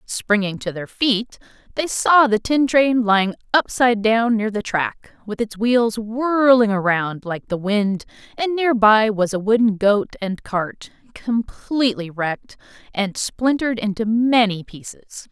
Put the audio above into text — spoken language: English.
Springing to their feet, they saw the tin train lying upside down near the track, with its wheels whirling around like the wind, and nearby was a wooden goat and cart, completely wrecked and splintered into many pieces.